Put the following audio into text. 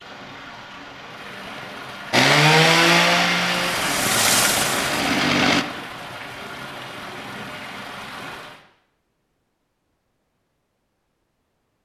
(no speech)